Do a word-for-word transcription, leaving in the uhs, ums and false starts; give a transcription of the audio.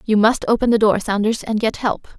You must open the door, Saunders, and get help.